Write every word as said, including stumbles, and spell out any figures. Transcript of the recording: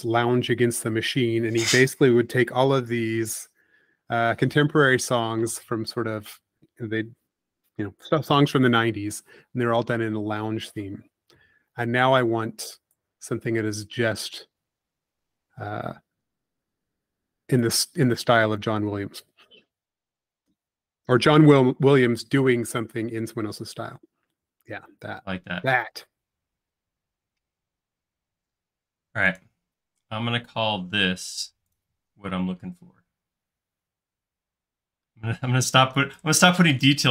lounge against the machine, and he basically would take all of these uh, contemporary songs from sort of they, you know, songs from the nineties, and they're all done in a lounge theme. And now I want something that is just uh, in this in the style of John Williams, or John Will Williams doing something in someone else's style. Yeah, that like that. That. All right, I'm gonna call this what I'm looking for. I'm gonna, I'm gonna stop put. I'm gonna stop putting details.